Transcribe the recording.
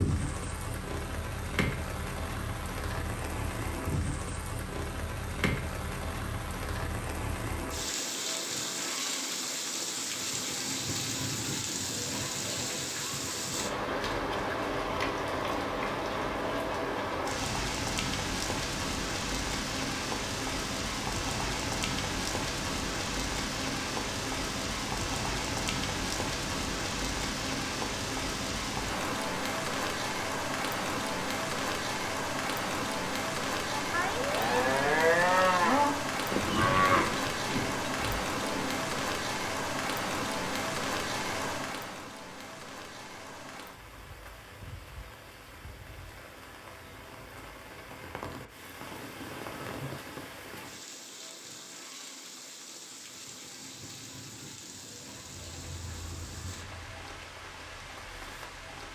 (no speech)